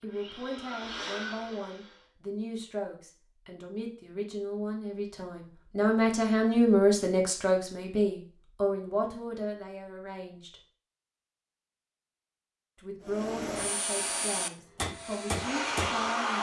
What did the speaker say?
We will point out one by one the new strokes and omit the original one every time, no matter how numerous the next strokes may be, or in what order they are arranged. With broad and shaped flags, from which each flag